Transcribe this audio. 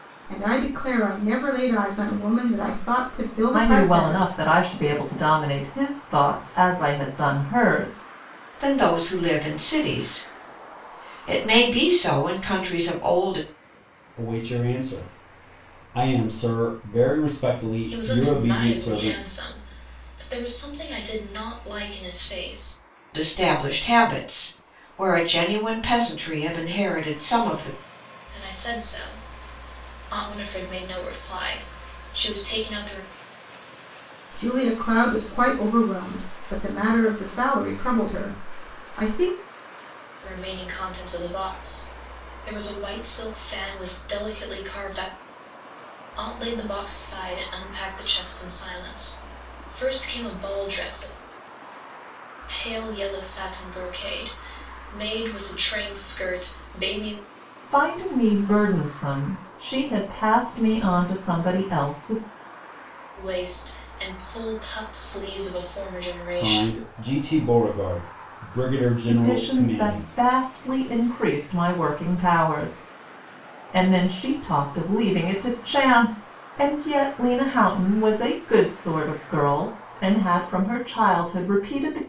And I declare I never laid eyes on a woman that I thought could fill the part. I knew well enough that I should be able to dominate his thoughts as I had done hers. Than those who live in cities. It may be so in countries of old. Await your answer. I am, sir, very respectfully, your obedient servant. He was handsome, but there was something I did not like in his face. Established habits, where a genuine peasantry have inherited some of them. And I said so. Aunt Winifred made no reply. She was taking out the... Julia Cloud was quite overwhelmed, but the matter of the salary troubled her. I think... The remaining contents of the box. There was a white silk fan with delicately carved out... Aunt laid the box aside and unpacked the chest in silence. First came a ball dress of pale yellow satin brocade, made with a trained skirt, baby... Finding me burdensome, she had passed me on to somebody else with... waist and full puffed sleeves of a former generation. Signed, G.T. Beauregard, Brigadier General Conditions that vastly increased my working powers. And then she talked of leaving it to chance. And yet Lena Houghton was a good sort of girl, and had from her childhood repeated the